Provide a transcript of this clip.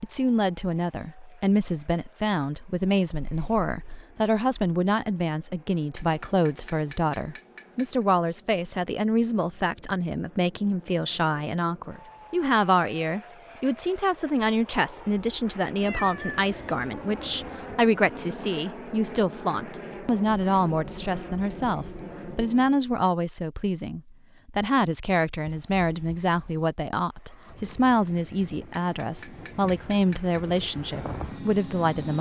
It soon led to another, and Mrs. Bennet found, with amazement and horror, that her husband would not advance a guinea to buy clothes for his daughter. Mr. Waller's face had the unreasonable effect on him of making him feel shy and awkward. "You have our ear. You would seem to have something on your chest in addition to that Neapolitan ice garment, which, I regret to see, you still flaunt." He was not at all more distressed than herself, but his manners were always so pleasing, that had his character and his marriage been exactly what they ought, his smiles and his easy address, while he claimed their relationship, would have delighted them